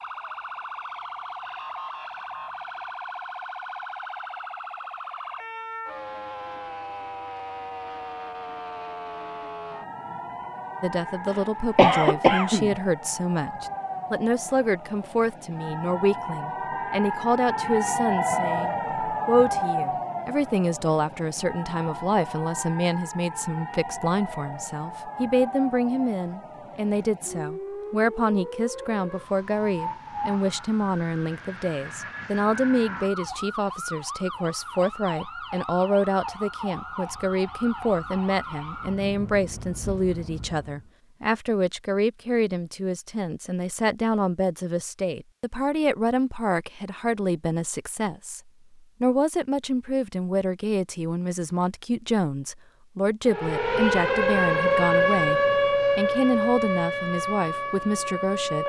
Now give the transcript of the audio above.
The death of the little Popenjoy of whom she had heard so much. Let no sluggard come forth to me, nor weakling. And he called out to his sons, saying, Woe to you! Everything is dull after a certain time of life, unless a man has made some fixed line for himself. He bade them bring him in, and they did so. Whereupon he kissed ground before Gharib, and wished him honor and length of days. Then Al-Damigh bade his chief officers take horse forthright, and all rode out to the camp, whence Gharib came forth and met him, and they embraced and saluted each other. After which Gharib carried him to his tents, and they sat down on beds of estate. The party at Rudham Park had hardly been a success, nor was it much improved in wit or gaiety when Mrs. Montacute Jones, Lord Giblet, and Jack De Baron had gone away, and Canon Holdenough and his wife, with Mr. Groshett,